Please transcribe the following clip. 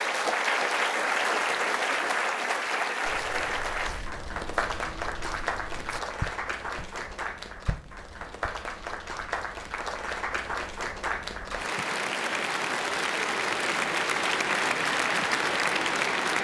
(no speech)